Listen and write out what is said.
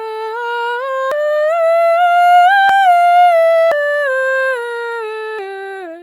(no speech)